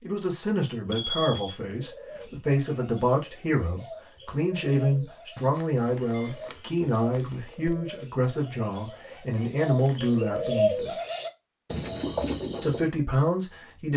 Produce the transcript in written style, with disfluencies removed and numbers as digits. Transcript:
It was a sinister but powerful face, the face of a debauched hero, clean-shaven, strongly eyebrow, keen-eyed, with huge, aggressive jaw, and an animal dewlap beneath it. To 50 pounds, he